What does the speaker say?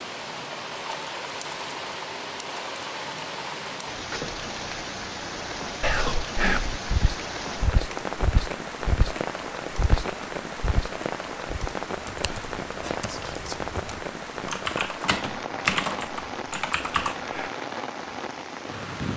(no speech)